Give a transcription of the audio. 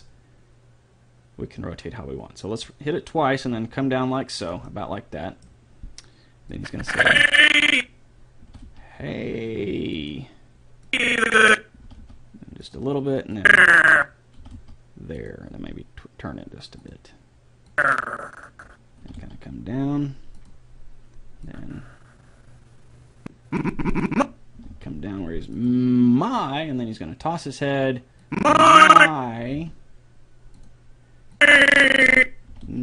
we can rotate how we want. So let's hit it twice and then come down like so, about like that. Then he's going to say, hey. Just a little bit, and then there, and then maybe turn it just a bit. And kind of come down, then come down where he's my, and then he's going to toss his head, my.